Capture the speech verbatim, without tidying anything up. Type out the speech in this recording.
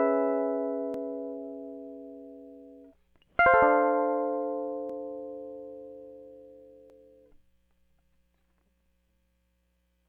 (no speech)